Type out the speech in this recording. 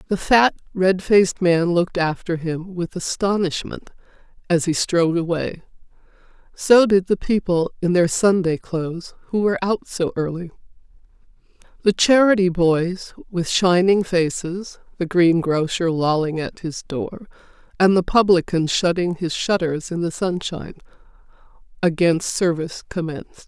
The fat, red-faced man looked after him with astonishment as he strode away. So did the people in their Sunday clothes who were out so early. The charity boys, with shining faces, the greengrocer lolling at his door, and the publican shutting his shutters in the sunshine. Against service commenced.